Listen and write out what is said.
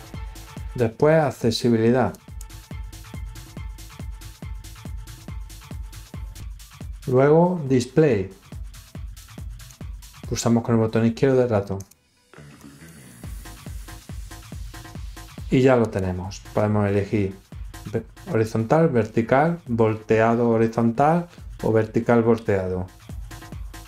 Después accesibilidad. Luego display. Pulsamos con el botón izquierdo del ratón. Y ya lo tenemos. Podemos elegir horizontal, vertical, volteado horizontal o vertical volteado.